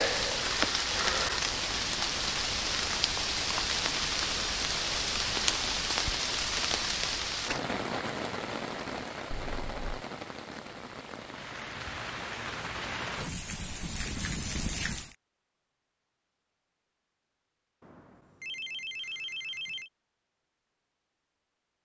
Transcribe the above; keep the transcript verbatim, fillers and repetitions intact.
(no speech)